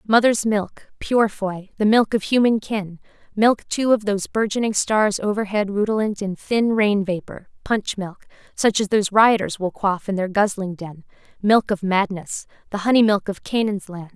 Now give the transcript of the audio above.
Mother's milk, pure foi, the milk of human kin, milk too of those burgeoning stars overhead rutilant in thin rain vapor, punch milk, such as those rioters will quaff in their guzzling den, milk of madness, the honey milk of Canaan's land.